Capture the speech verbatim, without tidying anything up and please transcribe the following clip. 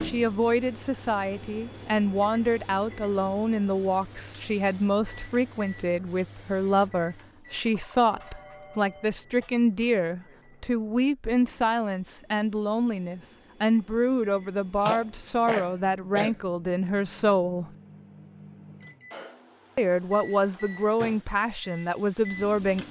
She avoided society and wandered out alone in the walks she had most frequented with her lover. She sought, like the stricken deer, to weep in silence and loneliness, and brood over the barbed sorrow that rankled in her soul. What was the growing passion that was absorbing